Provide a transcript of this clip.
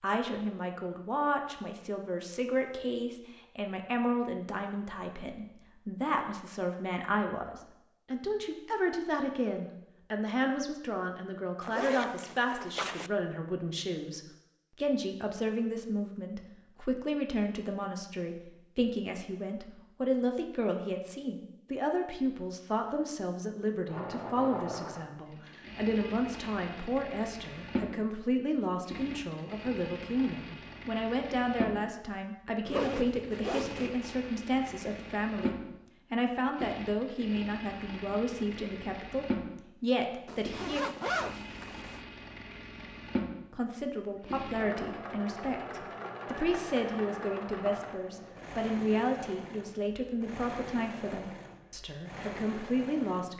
I showed him my gold watch, my silver cigarette case, and my emerald and diamond tie pin. That was the sort of man I was. And don't you ever do that again. And the hand was withdrawn, and the girl clattered off as fast as she could run in her wooden shoes. Genji, observing this movement, quickly returned to the monastery, thinking as he went what a lovely girl he had seen. The other pupils thought themselves at liberty to follow this example, and in a month's time poor Esther had completely lost control of her little kingdom. When I went down there last time, I became acquainted with the history and circumstances of the family, and I found that though he may not have been well received in the capital, yet that here considerable popularity and respect. The priest said he was going to Vespers, but in reality it was later than the proper time for them. Esther had completely lost